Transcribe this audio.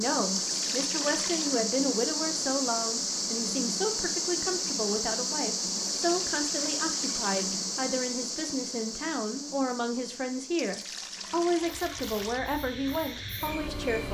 No, Mr. Weston, who had been a widower so long, and who seemed so perfectly comfortable without a wife, so constantly occupied, either in his business in town or among his friends here, always acceptable wherever he went, always cheerful.